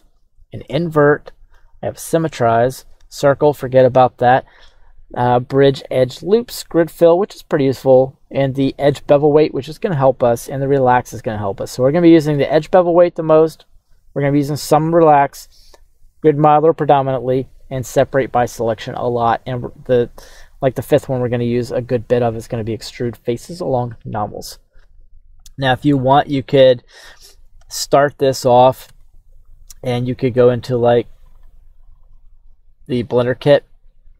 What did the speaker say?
an invert. I have symmetrize, circle, forget about that. Bridge edge loops, grid fill, which is pretty useful, and the edge bevel weight, which is going to help us, and the relax is going to help us. So we're going to be using the edge bevel weight the most. We're going to be using some relax, grid modeler predominantly, and separate by selection a lot. And the fifth one we're going to use a good bit of is going to be extrude faces along nozzles. Now, if you want, you could start this off, and you could go into like the Blender kit